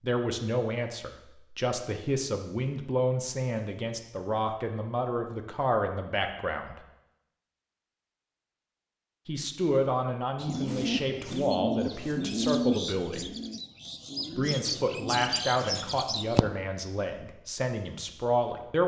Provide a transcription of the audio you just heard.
There was no answer, just the hiss of wind-blown sand against the rock and the mutter of the car in the background. He stood on an unevenly shaped wall that appeared to circle the building. Brian's foot lashed out and caught the other man's leg, sending him sprawling. There